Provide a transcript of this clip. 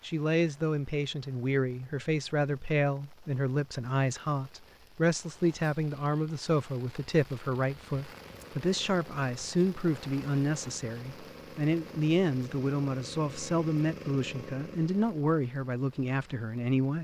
She lay as though impatient and weary, her face rather pale, and her lips and eyes hot, restlessly tapping the arm of the sofa with the tip of her right foot. But this sharp eye soon proved to be unnecessary, and in the end the widow Morozov seldom met Grushenka and did not worry her by looking after her in any way.